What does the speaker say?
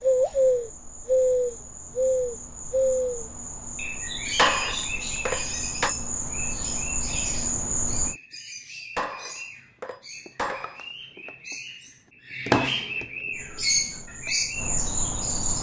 (no speech)